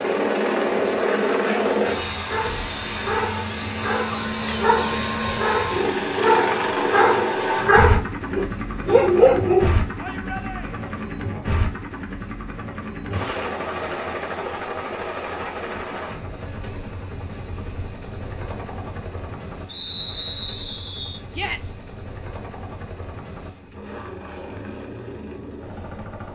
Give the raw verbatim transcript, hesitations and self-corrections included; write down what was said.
Yes!